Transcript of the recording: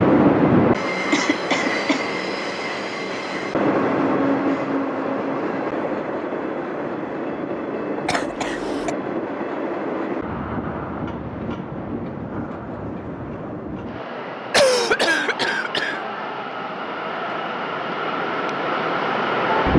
(no speech)